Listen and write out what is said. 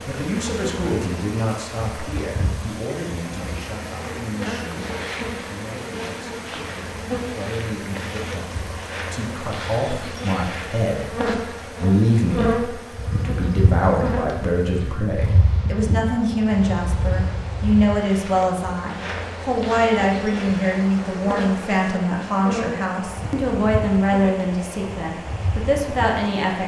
But the use of his cruelty did not stop here. He ordered him to be shut up in the machine, to cut off my head and leave me to be devoured by birds of prey. It was nothing human, Jasper. You know it as well as I. Oh, why did I bring you here to meet the warning phantom that haunts your house? To avoid them rather than to seek them, but this without any effort.